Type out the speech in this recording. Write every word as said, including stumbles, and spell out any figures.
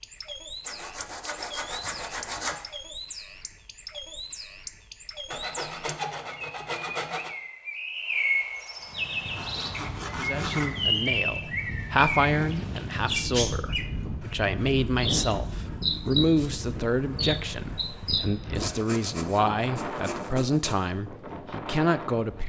Possession a nail, half iron and half silver, which I made myself, removes the third objection, and is the reason why, at the present time, he cannot go to